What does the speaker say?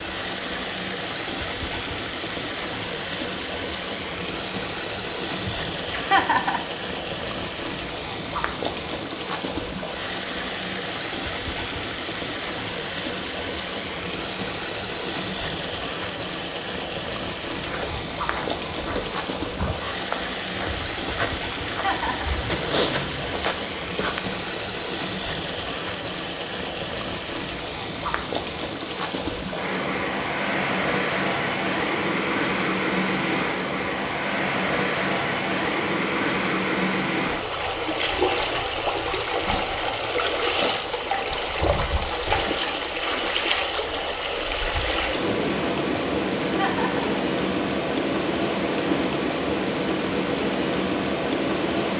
(no speech)